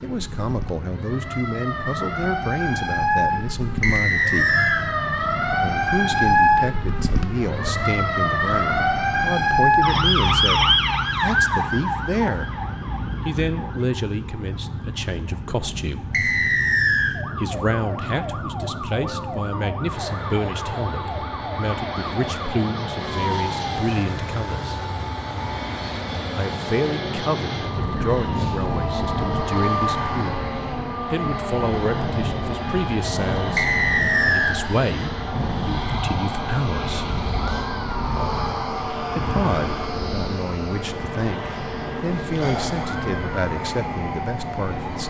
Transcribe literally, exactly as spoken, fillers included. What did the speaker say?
It was comical how those two men puzzled their brains about that missing commodity. When Coonskin detected some meal stamped in the ground, Pod pointed at me and said, "That's the thief there." He then leisurely commenced a change of costume. His round hat was displaced by a magnificent burnished helmet, mounted with rich plumes of various brilliant colours. I have fairly covered the majority of railway systems during this period. Then would follow a repetition of his previous sales, and in this way he would continue for hours. But Pod, not knowing which to thank, then feeling sensitive about accepting the best part of his